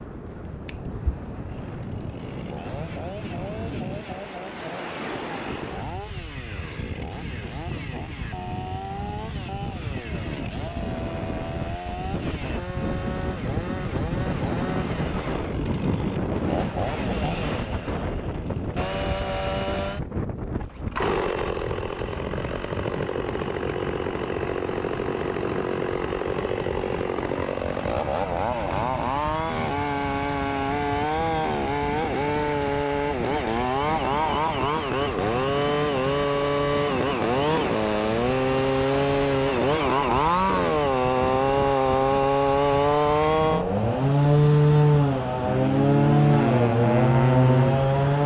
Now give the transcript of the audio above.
(no speech)